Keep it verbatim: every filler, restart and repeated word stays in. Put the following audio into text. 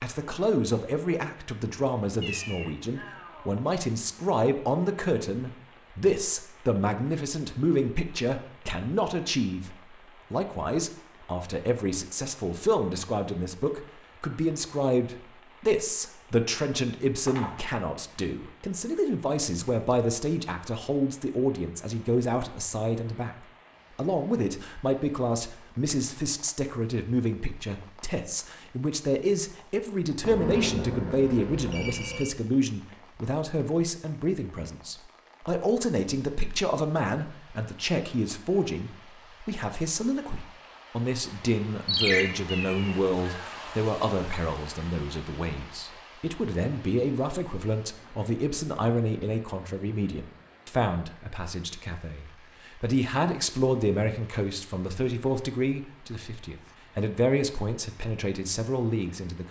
At the close of every act of the dramas of this Norwegian, one might inscribe on the curtain, "This the magnificent moving picture cannot achieve." Likewise, after every successful film described in this book, could be inscribed, "This the trenchant Ibsen cannot do." Consider the devices whereby the stage actor holds the audience as he goes out aside and back. Along with it might be classed Missus Fisk's decorative moving picture, Tess, in which there is every determination to convey the original Missus Fisk illusion without her voice and breathing presence. By alternating the picture of a man and the cheque he is forging, we have his soliloquy. On this dim verge of the known world, there were other perils than those of the waves. It would then be a rough equivalent of the Ibsen irony in a contrary medium. Found a passage to Cathay. But he had explored the American coast from the thirty-fourth degree to the fiftieth, and at various points had penetrated several leagues into the